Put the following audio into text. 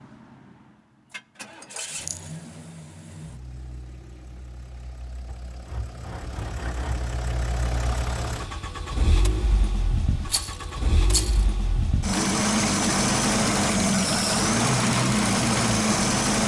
(no speech)